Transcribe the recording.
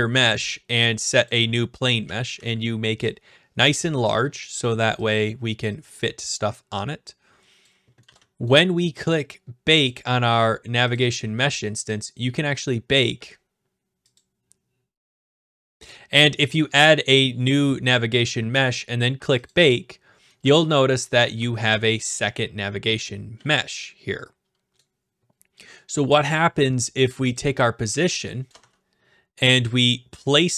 mesh and set a new plane mesh, and you make it nice and large so that way we can fit stuff on it. When we click bake on our navigation mesh instance, you can actually bake. And if you add a new navigation mesh and then click bake, you'll notice that you have a second navigation mesh here. So what happens if we take our position and we place